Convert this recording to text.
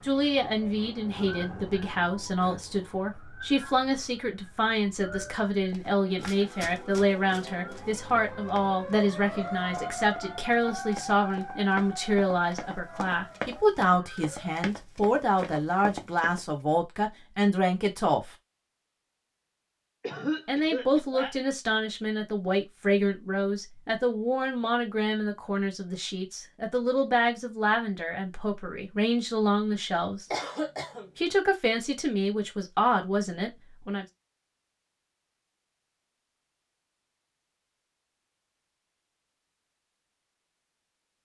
Julia envied and hated the big house and all it stood for. She flung a secret defiance at this coveted and elegant Mayfair that lay around her, this heart of all that is recognized, accepted, carelessly sovereign in our materialized upper class. He put out his hand, poured out a large glass of vodka, and drank it off. And they both looked in astonishment at the white, fragrant rose, at the worn monogram in the corners of the sheets, at the little bags of lavender and potpourri ranged along the shelves. She took a fancy to me, which was odd, wasn't it? When I